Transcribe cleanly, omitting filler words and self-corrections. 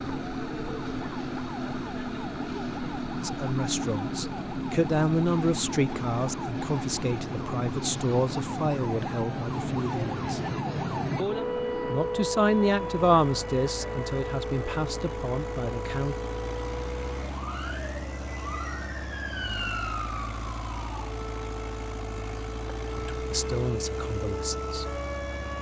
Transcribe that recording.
and restaurants, cut down the number of streetcars and confiscated the private stores of firewood held by the feudals. Not to sign the Act of Armistice until it has been passed upon by the Count. The stillness of convalescence.